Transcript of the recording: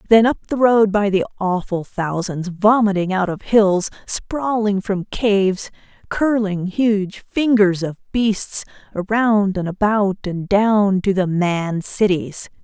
Then up the road by the awful thousands, vomiting out of hills, sprawling from caves, curling huge fingers of beasts around and about and down to the man-cities.